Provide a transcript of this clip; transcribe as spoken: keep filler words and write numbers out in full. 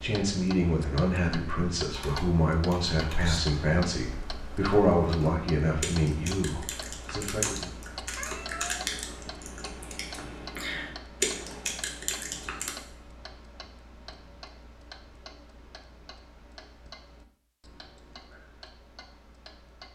Chance meeting with an unhappy princess for whom I once had a passing fancy, before I was lucky enough to meet you. It's effective.